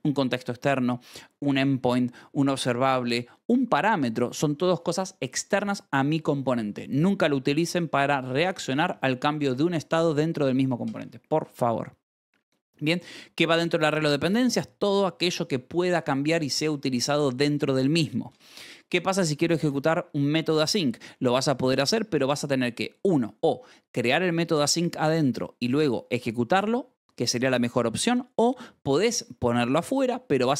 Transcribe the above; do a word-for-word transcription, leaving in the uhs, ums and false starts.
un contexto externo, un endpoint, un observable, un parámetro. Son todas cosas externas a mi componente. Nunca lo utilicen para reaccionar al cambio de un estado dentro del mismo componente. Por favor. Bien, ¿qué va dentro del arreglo de dependencias? Todo aquello que pueda cambiar y sea utilizado dentro del mismo. ¿Qué pasa si quiero ejecutar un método async? Lo vas a poder hacer, pero vas a tener que, uno, o crear el método async adentro y luego ejecutarlo, que sería la mejor opción, o podés ponerlo afuera, pero vas